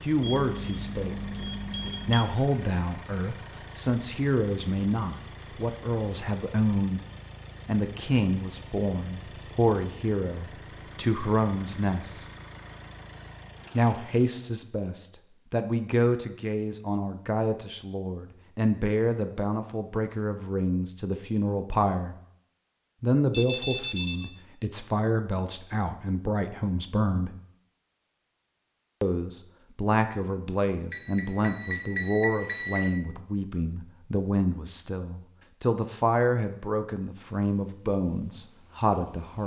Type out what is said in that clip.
Few words he spoke. Now hold thou, earth, since heroes may not, what earls have owned. And the king was born, hoary hero, to Hrones Ness. Now haste is best, that we go to gaze on our Geatish lord, and bear the bountiful breaker of rings to the funeral pyre. Then the baleful fiend its fire belched out, and bright homes burned. Black over blaze, and blent was the roar of flame with weeping. The wind was still, till the fire had broken the frame of bones, hot at the heart.